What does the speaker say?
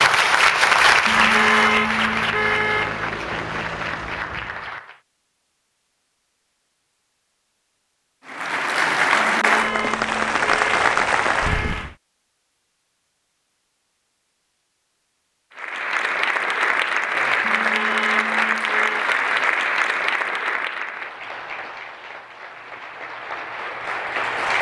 (no speech)